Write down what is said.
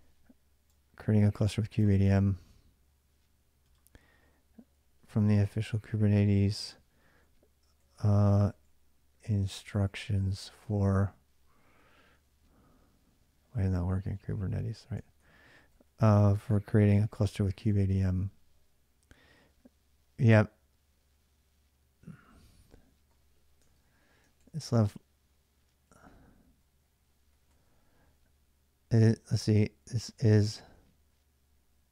creating a cluster with kubeadm from the official Kubernetes instructions for, why is not working? Kubernetes, right? For creating a cluster with kubeadm. Yep. It's left. Let's see. This is